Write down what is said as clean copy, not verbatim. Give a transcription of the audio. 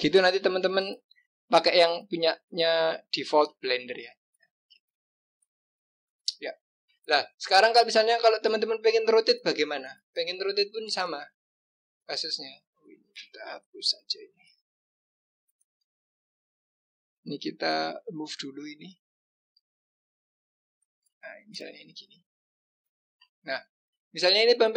Gitu nanti teman-teman pakai yang punyanya default Blender ya. Ya. Nah, sekarang kalau misalnya kalau teman-teman pengen rotate bagaimana? Pengen rotate pun sama kasusnya. Ini kita hapus saja ini. Ini kita move dulu ini. Nah, misalnya ini gini. Nah, misalnya ini